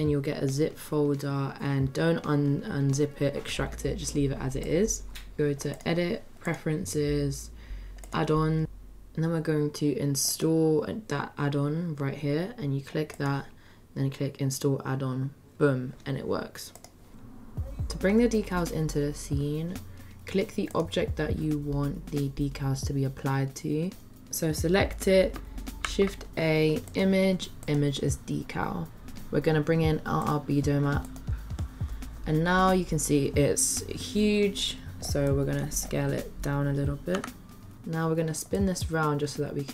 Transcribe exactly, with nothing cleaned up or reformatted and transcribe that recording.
And you'll get a zip folder, and don't un unzip it, extract it, just leave it as it is. Go to edit, preferences, add-on, and then we're going to install that add-on right here, and you click that, then click install add-on, boom, and it works. To bring the decals into the scene, click the object that you want the decals to be applied to. So select it, Shift A, image, image is decal. We're going to bring in our albedo map, and now you can see it's huge, so we're going to scale it down a little bit. Now we're going to spin this round just so that we can